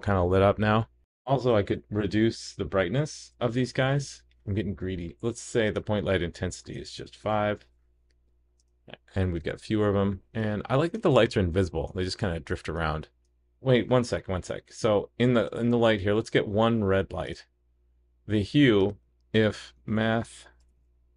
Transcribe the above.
kind of lit up now. Also, I could reduce the brightness of these guys. I'm getting greedy. Let's say the point light intensity is just 5. And we've got fewer of them. And I like that the lights are invisible. They just kind of drift around. Wait, one sec. So in the light here, let's get one red light. The hue, if math